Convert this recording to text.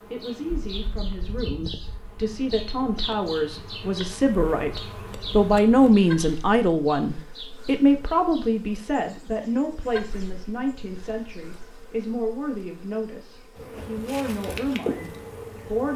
It was easy from his room to see that Tom Towers was a sybarite, though by no means an idle one. It may probably be said that no place in this 19th century is more worthy of notice. He wore no ermine, bore